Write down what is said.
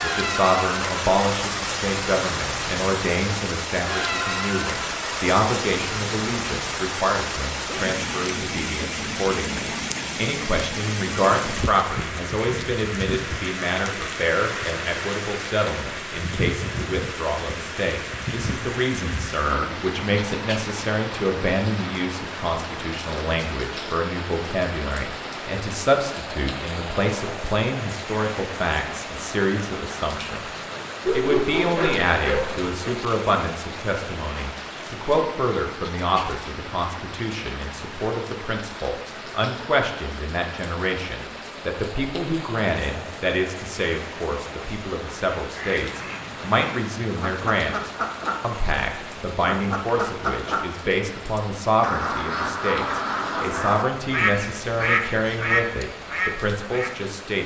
The sovereign abolishes the state government and ordains and establishes a new one. The obligation of allegiance requires him to transfer his obedience accordingly. Any question in regard to property has always been admitted to be matter for fair and equitable settlement in case of the withdrawal of a state. This is the reason, sir, which makes it necessary to abandon the use of constitutional language for a new vocabulary, and to substitute in the place of plain historical facts a series of assumptions. It would be only adding to a superabundance of testimony to quote further from the authors of the Constitution in support of the principle, unquestioned in that generation, that the people who granted, that is to say, of course, the people of the several states, might resume their grants, compact, the binding force of which is based upon the sovereignty of the states, a sovereignty necessarily carrying with it the principles just stated